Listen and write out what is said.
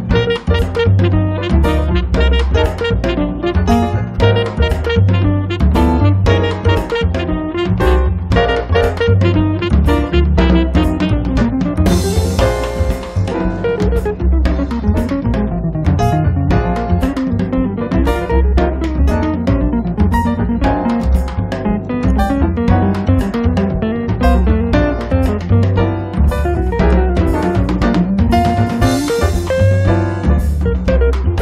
(no speech)